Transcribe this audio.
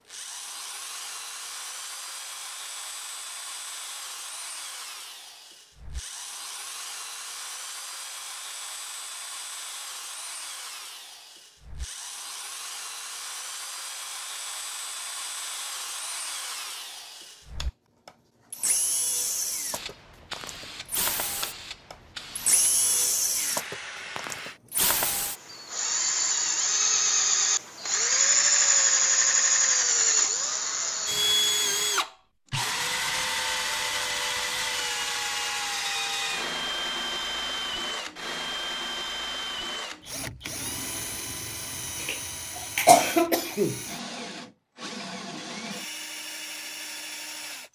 (no speech)